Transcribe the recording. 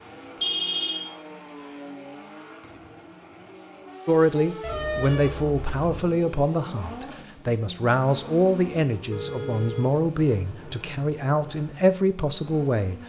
Assuredly, when they fall powerfully upon the heart, they must rouse all the energies of one's moral being to carry out in every possible way